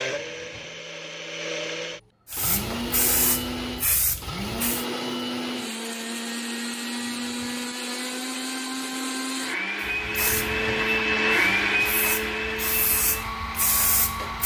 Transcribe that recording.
(no speech)